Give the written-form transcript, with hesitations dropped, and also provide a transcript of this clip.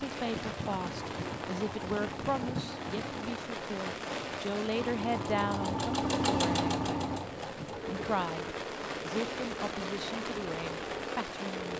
paper fast, as if it were a promise yet to be fulfilled. Joe laid her head down on top of the door handle and cried, as if in opposition to the rain pattering on the